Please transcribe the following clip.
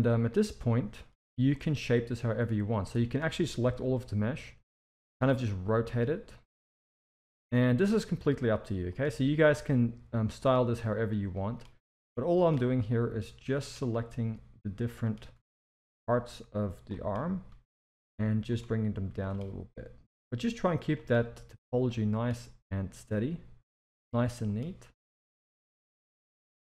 at this point, you can shape this however you want. So you can actually select all of the mesh, kind of just rotate it. And this is completely up to you, okay? So you guys can style this however you want. But all I'm doing here is just selecting the different parts of the arm and just bringing them down a little bit. But just try and keep that topology nice and steady, nice and neat.